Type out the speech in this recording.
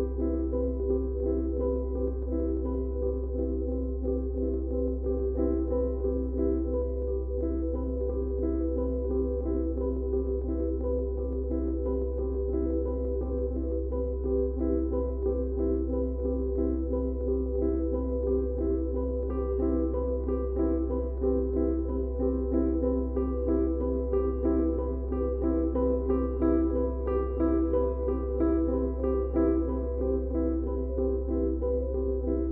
(no speech)